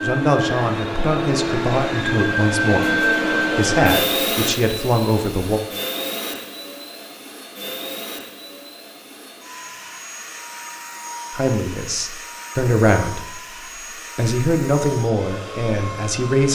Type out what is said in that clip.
Jean Valjean had put on his cravat and coat once more. His hat, which he had flung over the wall. Kindliness turned around, as he heard nothing more, and as he raised